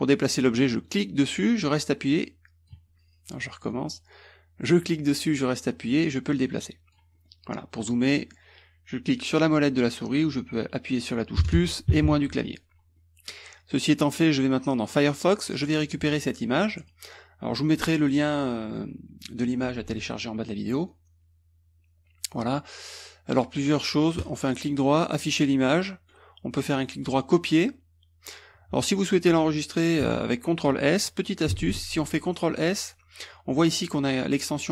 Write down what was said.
Pour déplacer l'objet, je clique dessus, je reste appuyé. Alors je recommence. Je clique dessus, je reste appuyé, et je peux le déplacer. Voilà, pour zoomer, je clique sur la molette de la souris, où je peux appuyer sur la touche plus et moins du clavier. Ceci étant fait, je vais maintenant dans Firefox, je vais récupérer cette image. Alors je vous mettrai le lien de l'image à télécharger en bas de la vidéo. Voilà. Alors plusieurs choses, on fait un clic droit, afficher l'image, on peut faire un clic droit, copier. Alors si vous souhaitez l'enregistrer avec CTRL S, petite astuce, si on fait CTRL S, on voit ici qu'on a l'extension